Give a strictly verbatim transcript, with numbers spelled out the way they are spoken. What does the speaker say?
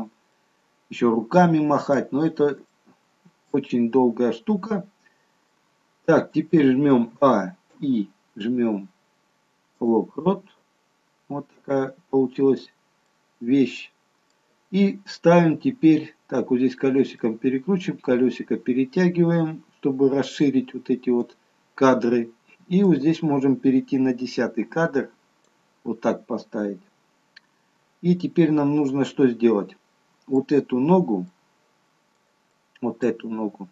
еще руками махать, но это очень долгая штука. Так, теперь жмем А и жмем локрот. Вот такая получилась вещь. И ставим теперь, так, вот здесь колесиком перекручиваем, колесико перетягиваем, чтобы расширить вот эти вот кадры. И вот здесь можем перейти на десятый кадр, вот так поставить. И теперь нам нужно что сделать? Вот эту ногу, вот эту ногу